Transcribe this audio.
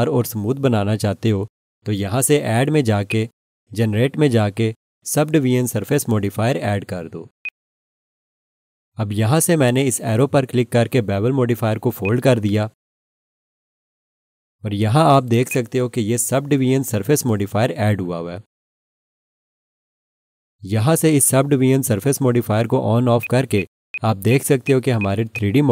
और स्मूथ बनाना चाहते हो तो यहाँ से ऐड में जाके जनरेट में जाके sub division surface modifier add कर दो। अब यहाँ से मैंने इस एरो पर क्लिक करके बेवल मॉडिफायर को फोल्ड कर दिया और यहाँ आप देख सकते हो कि ये sub division surface modifier add हुआ है। यहाँ से इस सब डिवीजन सरफेस मॉडिफायर को ऑन ऑफ करके आप देख सकते हो कि हमारे 3D